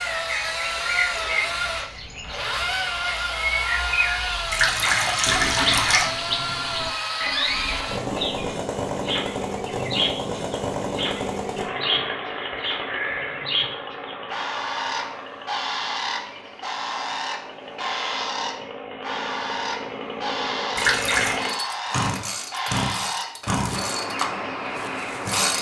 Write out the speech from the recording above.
(no speech)